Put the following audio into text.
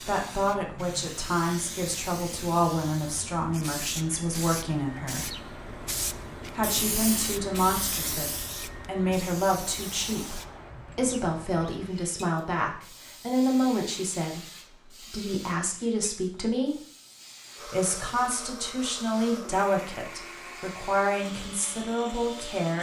That thought at which at times gives trouble to all women of strong emotions was working in her. Had she been too demonstrative and made her love too cheap? Isabel failed even to smile back, and in a moment she said, "Did he ask you to speak to me?" Is constitutionally delicate, requiring considerable care